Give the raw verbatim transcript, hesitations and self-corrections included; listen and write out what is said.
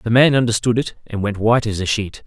The man understood it and went white as a sheet.